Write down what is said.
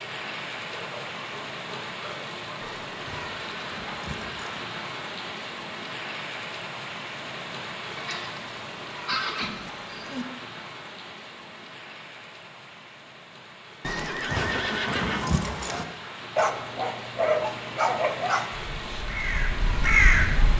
(no speech)